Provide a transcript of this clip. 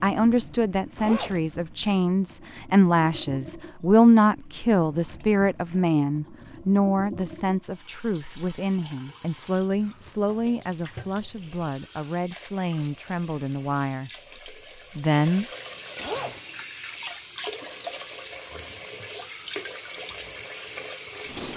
I understood that centuries of chains and lashes will not kill the spirit of man, nor the sense of truth within him. And slowly as a flush of blood, a red flame trembled in the wire. Then